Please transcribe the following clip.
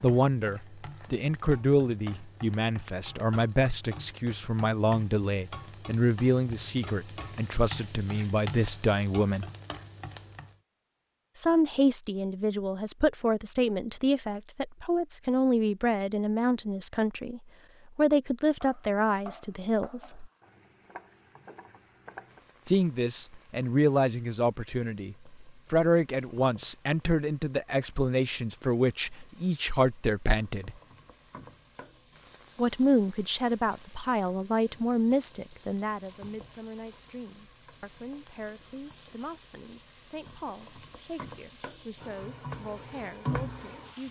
The wonder, the incredulity you manifest are my best excuse for my long delay in revealing the secret entrusted to me by this dying woman. Some hasty individual has put forth a statement to the effect that poets can only be bred in a mountainous country, where they could lift up their eyes to the hills. Seeing this and realizing his opportunity, Frederick at once entered into the explanations for which each heart there panted. What moon could shed about the pile a light more mystic than that of A Midsummer Night's Dream? Tarquin, Pericles, Demosthenes, St. Paul, Shakespeare, Rousseau, Voltaire, Goldsmith,